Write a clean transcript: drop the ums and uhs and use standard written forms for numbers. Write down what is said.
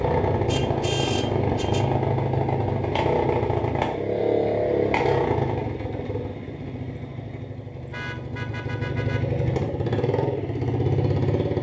(no speech)